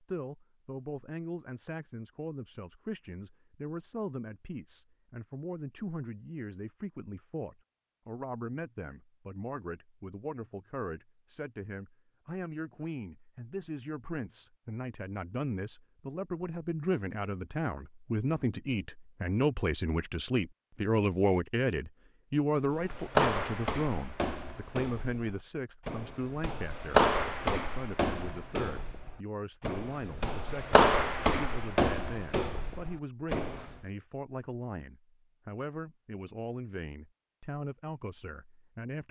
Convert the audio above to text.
Still, though both Angles and Saxons called themselves Christians, they were seldom at peace, and for more than 200 years they frequently fought. A robber met them, but Margaret, with wonderful courage, said to him, "I am your queen, and this is your prince." The knight had not done this, the leper would have been driven out of the town, with nothing to eat, and no place in which to sleep. The Earl of Warwick added, "You are the rightful heir to the throne. The claim of Henry VI comes through Lancaster, the son of Edward III. Yours through Lionel II. He was a bad man, but he was brave, and he fought like a lion. However, it was all in vain. Town of Alcocer, and after